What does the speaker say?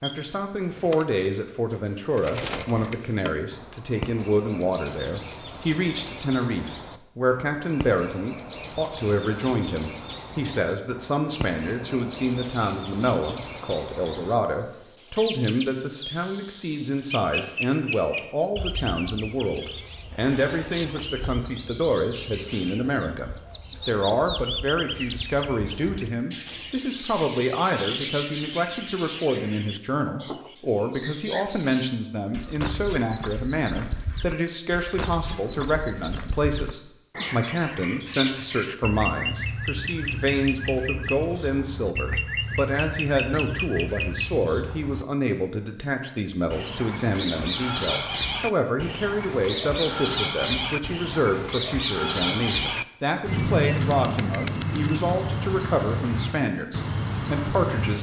After stopping 4 days at Fortaventura, one of the Canaries, to take in wood and water there, he reached Teneriffe, where Captain Brereton ought to have rejoined him. He says that some Spaniards who had seen the town of Manoa, called El Dorado, told him that this town exceeds in size and wealth all the towns in the world, and everything which the conquistadores had seen in America. If there are but very few discoveries due to him, this is probably either because he neglected to record them in his journal, or because he often mentions them in so inaccurate a manner that it is scarcely possible to recognize the places. My captain, sent to search for mines, perceived veins both of gold and silver, but as he had no tool but his sword, he was unable to detach these metals to examine them in detail. However, he carried away several bits of them, which he reserved for future examination. That which plague had robbed him of, he resolved to recover from the Spaniards, and partridges